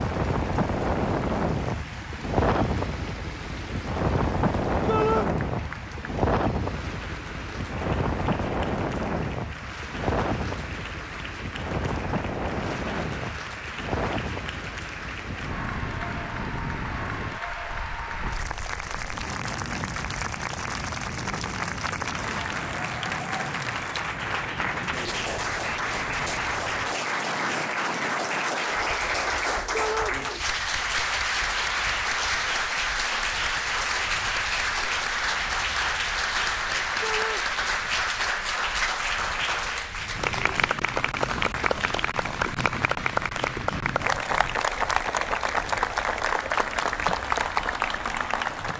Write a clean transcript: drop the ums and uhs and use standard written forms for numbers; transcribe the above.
(no speech)